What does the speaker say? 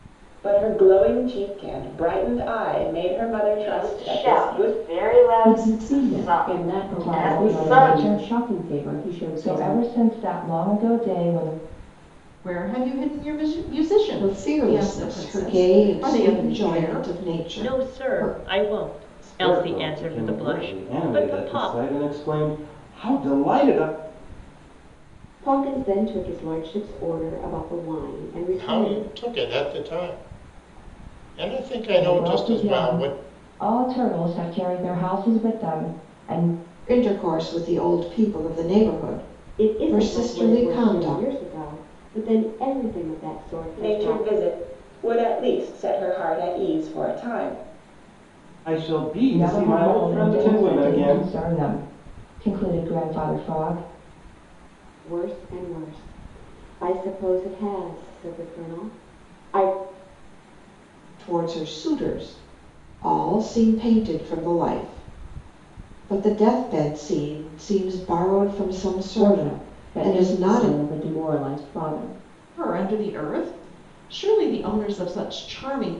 But her glowing cheek and brightened eye made her mother trust that this good very loud he succeeded in that provided a shocking favor he showed so ever since that long ago day when... Where have you hidden your musicians? With fearlessness, her gay enjoyment of nature. No, sir, I won't, Elsie answered with a blush. But Papa... and exclaimed, how delighted I... Hawkins then took his lordship's order about the wine and retired. How you took it at the time. And I think I know just as well what... All turtles have carried their houses with them, and intercourse with the old people of the neighborhood. It isn't for sisterly conduct. Years ago, but then everything of that sort... Nature visit would at least set her heart at ease for a time. I shall be to see my old friend the Tin Woodman again, concluded Grandfather Frog. Worse and worse. I suppose it has, said the Colonel. Towards her suitors, all seem painted from the life. But the deathbed scene seems borrowed from some sermon, and is not of a demoralized father. Her under the earth? Surely the owners of such charming